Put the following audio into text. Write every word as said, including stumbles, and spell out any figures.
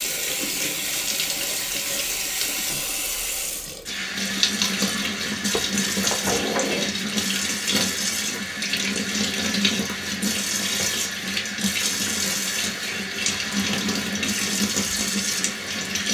(no speech)